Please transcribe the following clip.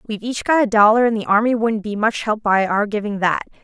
We've each got $1 and the army wouldn't be much help by our giving that.